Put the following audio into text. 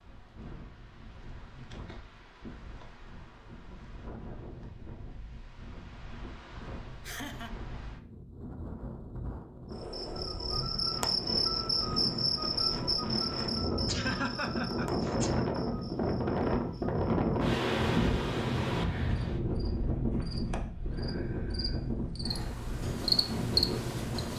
(no speech)